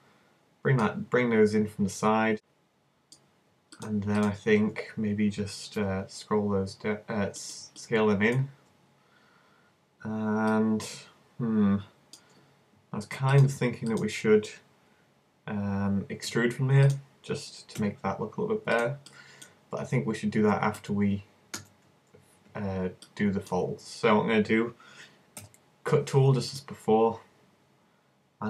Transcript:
bring those in from the side, and then I think maybe just scroll those scale them in. And I was kind of thinking that we should extrude from here just to make that look a little bit better, but I think we should do that after we do the folds. So what I'm going to do, cut tool just as before, I'm